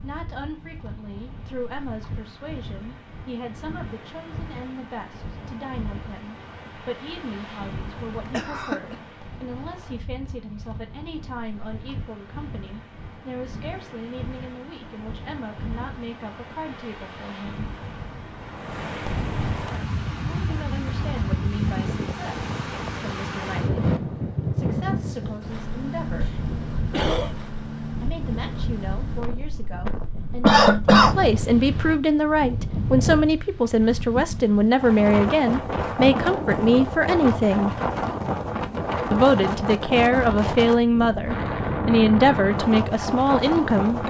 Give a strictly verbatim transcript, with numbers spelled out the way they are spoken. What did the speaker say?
Not unfrequently, through Emma's persuasion, he had some of the chosen and the best to dine with him, but evening parties were what he preferred, and unless he fancied himself at any time unequal to company, there was scarcely an evening in the week in which Emma could not make up a card table for him. "I do not understand what you mean by success," said Mister Knightley. "Success supposes endeavour." "I made the match, you know, four years ago, and to let it take place and be proved in the right, when so many people said Mister Weston would never marry again, may comfort me for anything." Devoted to the care of a failing mother, and the endeavour to make a small income